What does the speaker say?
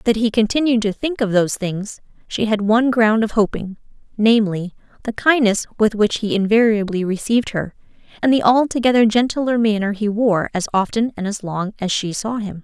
That he continued to think of those things, she had one ground of hoping, namely, the kindness with which he invariably received her, and the altogether gentler manner he wore as often and as long as she saw him.